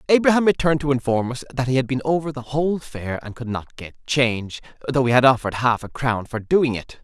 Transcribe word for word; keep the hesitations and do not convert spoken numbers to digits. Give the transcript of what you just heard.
Abraham returned to inform us that he had been over the whole fair and could not get change, though he had offered half a crown for doing it.